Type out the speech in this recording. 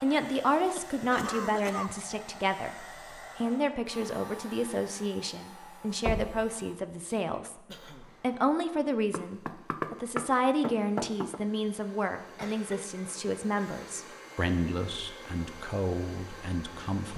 And yet the artists could not do better than to stick together, hand their pictures over to the association, and share the proceeds of the sales, if only for the reason that the society guarantees the means of work and existence to its members. Friendless and cold and comfortless.